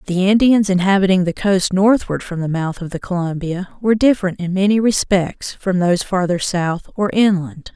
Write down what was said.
The Indians inhabiting the coast northward from the mouth of the Columbia were different in many respects from those farther south or inland.